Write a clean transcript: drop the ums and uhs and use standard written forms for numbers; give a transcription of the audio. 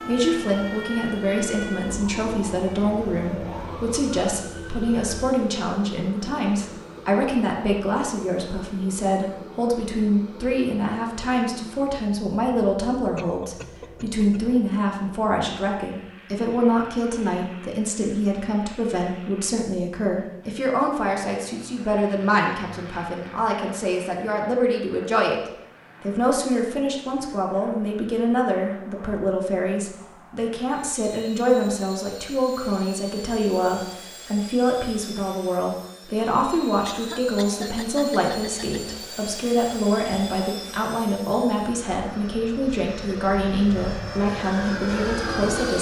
Major Flynn, looking at the various implements and trophies that adorn the room, would suggest putting a sporting challenge in the Times. "I reckon that big glass of yours, Puffy," he said, "holds between 3.5 times to 4 times what my little tumbler holds. Between 3.5 and 4, I should reckon." If it were not killed tonight, the instant he had come to prevent would certainly occur. "If your own fireside suits you better than mine, Captain Puffin, all I can say is that you're at liberty to enjoy it." "They've no sooner finished one squabble than they begin another, the pert little fairies. They can't sit and enjoy themselves like 2 old cronies, I could tell you of, and feel at peace with all the world." They had often watched with giggles the pencil of light that escaped, obscured at the lower end by the outline of old Mappy's head, and occasionally drank to the guardian angel. Night Hun had been able to close the